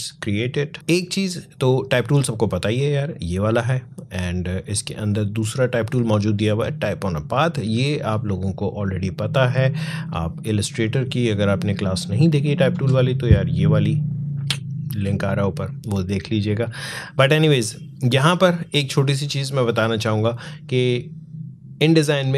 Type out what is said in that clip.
Create it. एक चीज़ तो type tool सबको पता ही है यार, ये वाला है, एंड इसके अंदर दूसरा टाइप टूल मौजूद दिया हुआ है, टाइप ऑन अ पाथ। ये आप लोगों को ऑलरेडी पता है। आप इलस्ट्रेटर की अगर आपने क्लास नहीं देखी टाइप टूल वाली, तो यार ये वाली लिंक आ रहा है ऊपर, वो देख लीजिएगा। बट एनीवेज यहाँ पर एक छोटी सी चीज़ मैं बताना चाहूँगा कि InDesign में